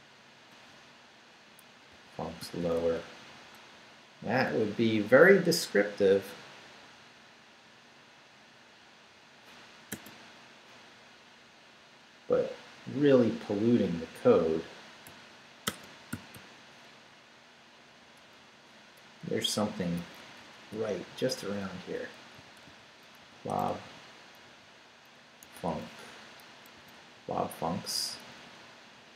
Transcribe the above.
Font's lower. That would be very descriptive. But really polluting the code. There's something right just around here. Blob func. Blob funcs.